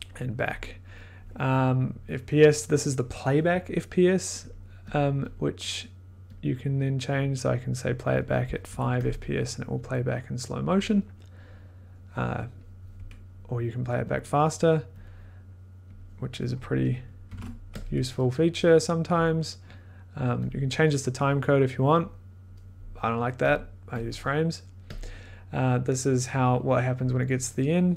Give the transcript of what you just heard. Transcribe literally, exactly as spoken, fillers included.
and back. Um, F P S, this is the playback F P S, um, which you can then change. So I can say play it back at five F P S and it will play back in slow motion. Uh, or you can play it back faster, which is a pretty useful feature sometimes. Um, you can change this to timecode if you want. I don't like that. I use frames. Uh, this is how what happens when it gets to the end.